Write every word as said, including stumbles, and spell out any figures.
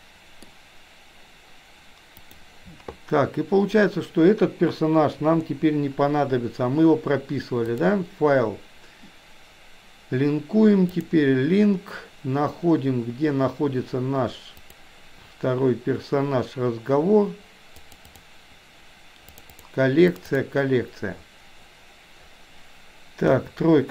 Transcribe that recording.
Так, и получается, что этот персонаж нам теперь не понадобится, а мы его прописывали, да, файл. Линкуем теперь линк, находим, где находится наш второй персонаж, разговор, коллекция, коллекция. Так, тройка.